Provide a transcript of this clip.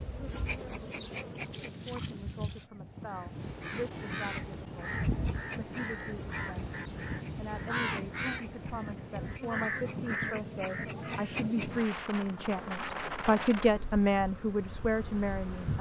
Misfortune resulted from a spell, this was rather difficult, but he would do his best. And at any rate, he could promise that before my 15th birthday I should be freed from the enchantment, if I could get a man who would swear to marry me